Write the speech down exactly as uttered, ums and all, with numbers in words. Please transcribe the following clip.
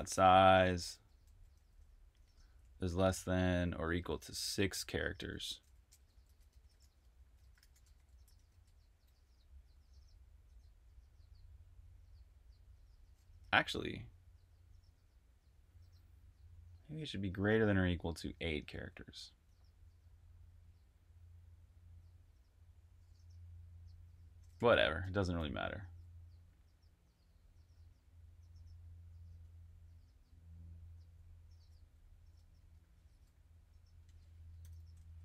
size is less than or equal to six characters. Actually, maybe it should be greater than or equal to eight characters. Whatever, it doesn't really matter.